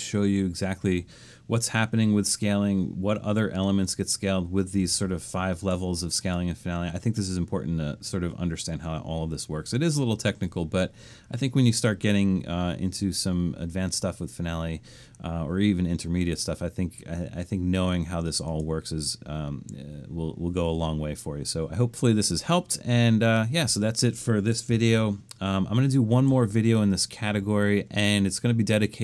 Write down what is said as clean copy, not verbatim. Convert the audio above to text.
show you exactly what's happening with scaling, what other elements get scaled with these sort of 5 levels of scaling in Finale. I think this is important to sort of understand how all of this works. It is a little technical, but I think when you start getting into some advanced stuff with Finale or even intermediate stuff, I think knowing how this all works is will go a long way for you. So hopefully this has helped. And yeah, so that's it for this video. I'm going to do one more video in this category, and it's going to be dedicated